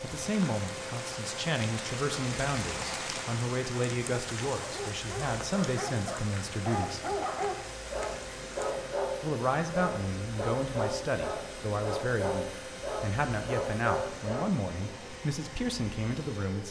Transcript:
At the same moment, Constance Channing was traversing the boundaries, on her way to Lady Augusta York's, where she had, some days since, commenced her duties. I will arise about noon and go into my study, though I was very weak, and had not yet been out, when one morning Mrs. Pearson came into the room and